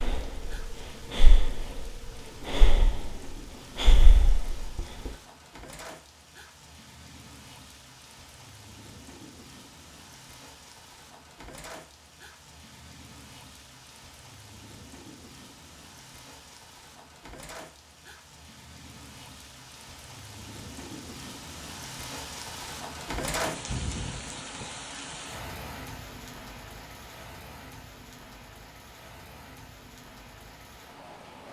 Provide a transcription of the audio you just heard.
(no speech)